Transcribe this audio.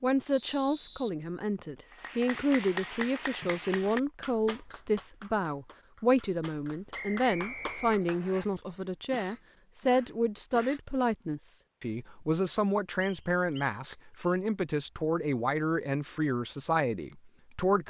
When Sir Charles Collingham entered, he included the three officials in one cold, stiff bow, waited a moment, and then, finding he was not offered a chair, said with studied politeness, was a somewhat transparent mask for an impetus toward a wider and freer society, toward